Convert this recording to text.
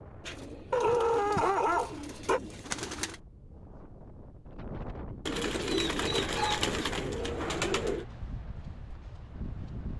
(no speech)